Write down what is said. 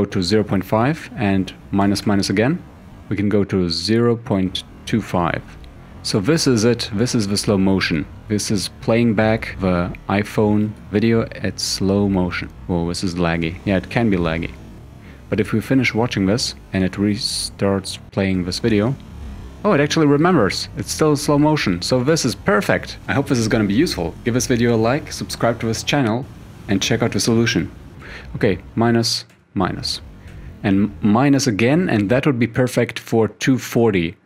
Go to 0.5 and minus minus again. We can go to 0.25. So this is it. This is the slow motion. This is playing back the iPhone video at slow motion. Whoa, this is laggy. Yeah, it can be laggy. But if we finish watching this and it restarts playing this video, oh, it actually remembers. It's still slow motion. So this is perfect. I hope this is going to be useful. Give this video a like, subscribe to this channel, and check out the solution. Okay, minus, minus. And minus again, and that would be perfect for 240.